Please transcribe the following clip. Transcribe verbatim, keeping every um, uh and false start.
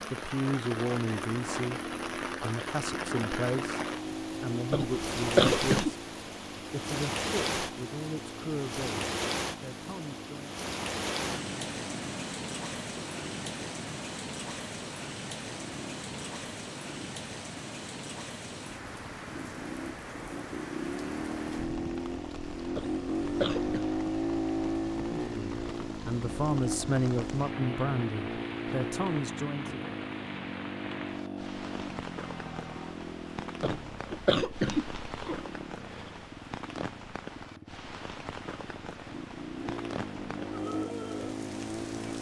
The pews are warm and greasy, and the cassocks in place, and the Hendrix is It is a ship with all its crew of gold. Their tongues join. And the farmers smelling of mutton brandy, their tongues join together.